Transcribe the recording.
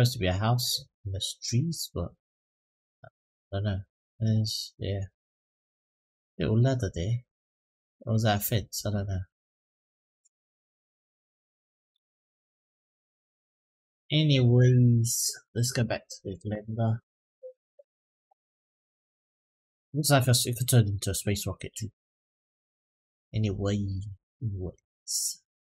Supposed to be a house in the streets, but I don't know. There's, yeah, little ladder there. Or was that a fence? I don't know. Anyways, let's go back to the Glenda. Looks like if it turned into a space rocket too. Anyways.